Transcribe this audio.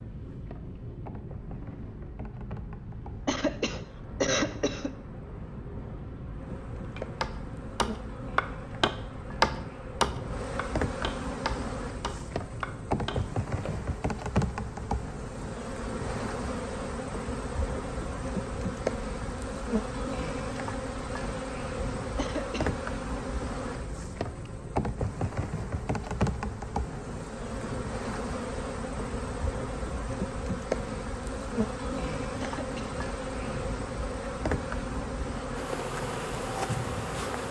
(no speech)